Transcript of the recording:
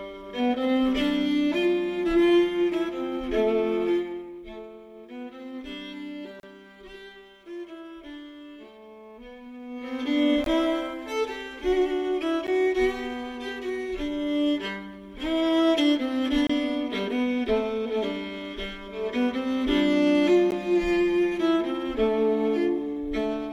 (no speech)